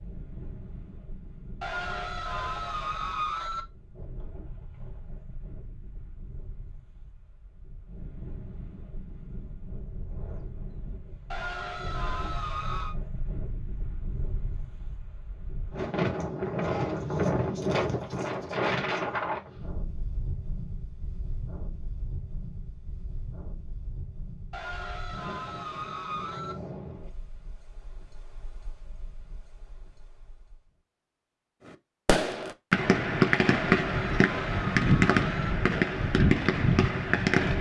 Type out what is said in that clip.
(no speech)